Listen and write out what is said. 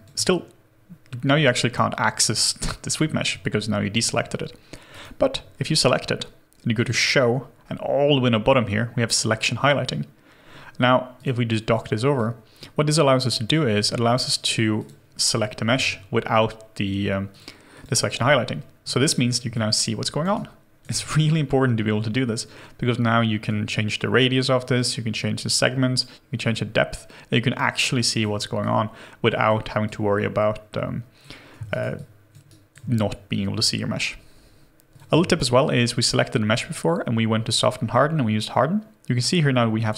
Still, now you actually can't access the sweep mesh because now you deselected it. But if you select it, and you go to show, and all the way in the bottom here, we have selection highlighting. Now, if we just dock this over, what this allows us to do is it allows us to select the mesh without the selection highlighting. So this means you can now see what's going on. It's really important to be able to do this because now you can change the radius of this, you can change the segments, you can change the depth, and you can actually see what's going on without having to worry about not being able to see your mesh. A little tip as well is we selected the mesh before and we went to soft and harden and we used harden. You can see here now we have